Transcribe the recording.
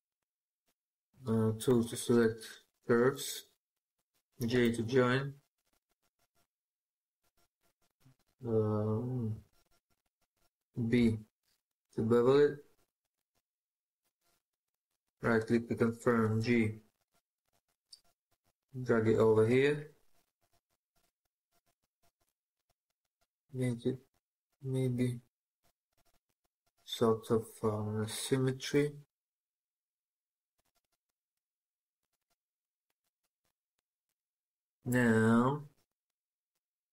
Tool to select curves, J to join, B to bevel it, right click to confirm, G, drag it over here, make it maybe sort of symmetry, now